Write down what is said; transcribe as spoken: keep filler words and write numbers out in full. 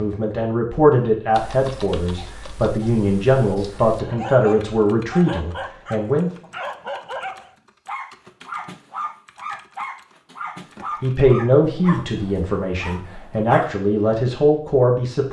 movement and reported it at headquarters, but the Union generals thought the Confederates were retreating, and when he paid no heed to the information and actually let his whole corps be suppressed.